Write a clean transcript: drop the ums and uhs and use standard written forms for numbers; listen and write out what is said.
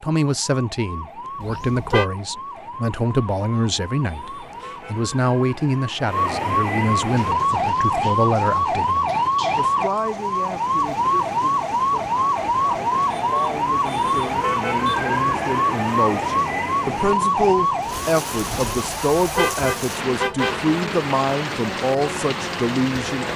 Tommy was 17, worked in the quarries, went home to Bollingers every night, and was now waiting in the shadows under Lena's window for her to throw the letter out to him. The striving after existence that occupies all living things maintains them in motion. The principal effort of the Stoical ethics was to free the mind from all such delusion